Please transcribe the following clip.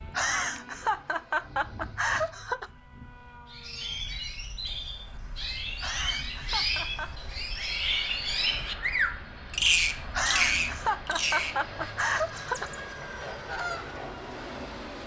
(no speech)